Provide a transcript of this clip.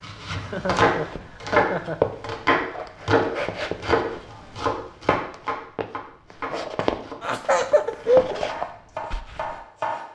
(no speech)